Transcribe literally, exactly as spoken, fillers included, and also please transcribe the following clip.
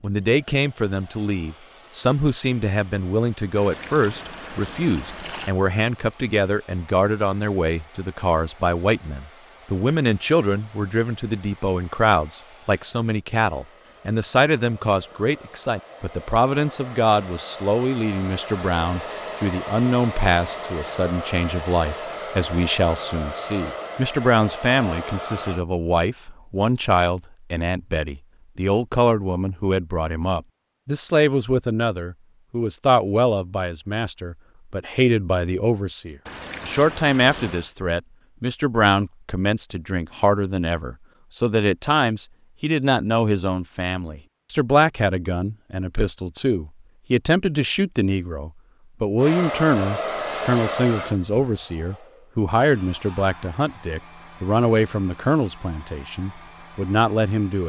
When the day came for them to leave, some who seemed to have been willing to go at first refused and were handcuffed together and guarded on their way to the cars by white men. The women and children were driven to the depot in crowds, like so many cattle, and the sight of them caused great excitement. But the providence of God was slowly leading Mister Brown through the unknown paths to a sudden change of life, as we shall soon see. Mister Brown's family consisted of a wife, one child, and Aunt Betty, the old colored woman who had brought him up. This slave was with another, who was thought well of by his master, but hated by the overseer. A short time after this threat, Mister Brown commenced to drink harder than ever, so that at times he did not know his own family. Mister Black had a gun and a pistol too. He attempted to shoot the Negro, but William Turner, Colonel Singleton's overseer, who hired Mister Black to hunt Dick, to run away from the Colonel's plantation, would not let him do it.